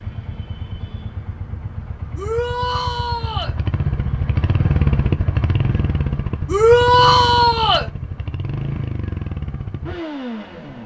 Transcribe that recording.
Roar! Roar!